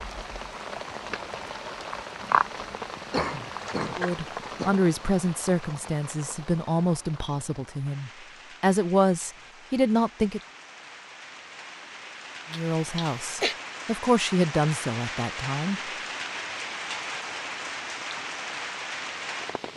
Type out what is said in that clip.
Would, under his present circumstances, have been almost impossible to him. As it was, he did not think it... Muriel's house. Of course she had done so at that time.